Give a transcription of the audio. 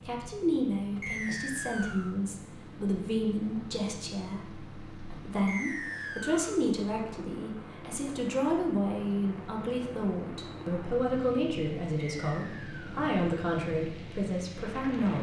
Captain Nemo finished his sentence with a vehement gesture. Then, addressing me directly, as if to drive away an ugly thought. Poetical nature, as it is called. I, on the contrary, possess profound knowledge.